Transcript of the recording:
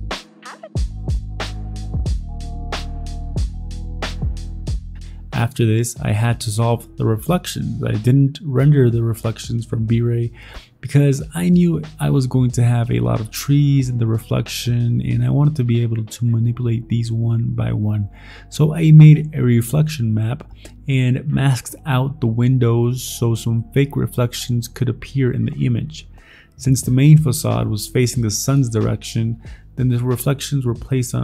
After this, I had to solve the reflections. I didn't render the reflections from V-Ray because I knew I was going to have a lot of trees in the reflection and I wanted to be able to manipulate these one by one. So I made a reflection map and masked out the windows so some fake reflections could appear in the image. Since the main facade was facing the sun's direction, then the reflections were placed on